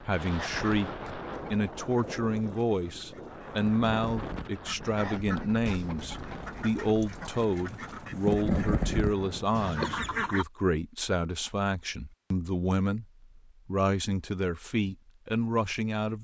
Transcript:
having shrieked in a torturing voice and mouthed extravagant names, the old toad rolled her tearless eyes with great satisfaction. The women, rising to their feet and rushing out of